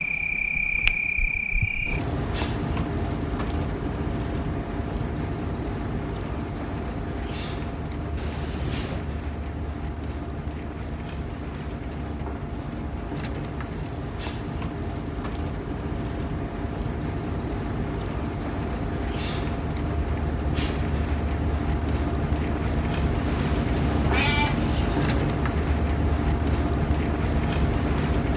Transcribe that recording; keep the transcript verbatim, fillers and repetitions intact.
(no speech)